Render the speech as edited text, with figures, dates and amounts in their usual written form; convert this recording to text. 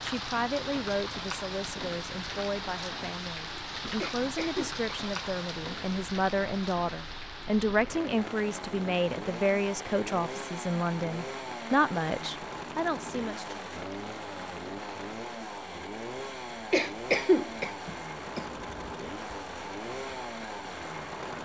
She privately wrote to the solicitors employed by her family, enclosing a description of Dermody and his mother and daughter, and directing inquiries to be made at the various coach offices in London. Not much. I don't see much difference.